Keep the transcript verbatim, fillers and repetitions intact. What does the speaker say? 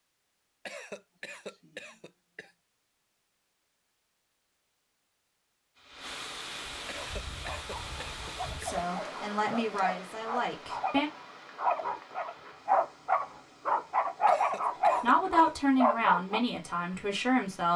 So, and let me ride as I like. Not without turning around many a time to assure himself